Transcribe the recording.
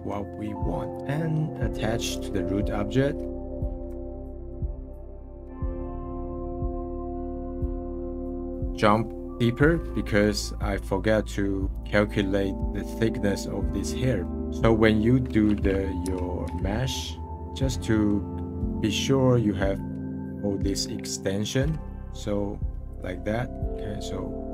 what we want and attach to the root object. Jump deeper because I forgot to calculate the thickness of this hair. So when you do your mesh, just to be sure you have all this extension, so like that. Okay, so